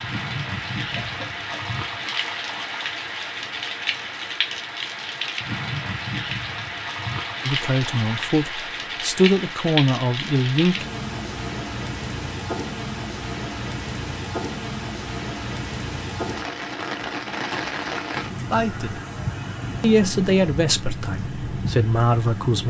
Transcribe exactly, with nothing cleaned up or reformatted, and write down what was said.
The coat on foot stood at the corner of Illink Lighted. Yesterday at vesper time, said Marva Kuzma.